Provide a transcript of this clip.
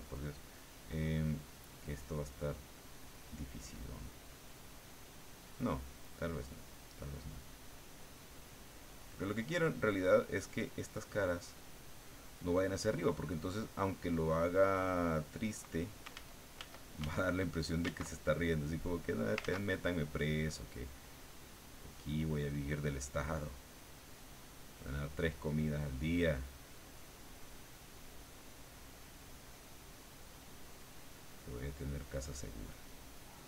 por Dios, que esto va a estar difícil, ¿no? Tal vez no. Pero lo que quiero en realidad es que estas caras no vayan hacia arriba, porque entonces, aunque lo haga triste, va a dar la impresión de que se está riendo, así como que no, métanme preso, que aquí voy a vivir del Estado, van a dar 3 comidas al día. Voy a tener casa segura.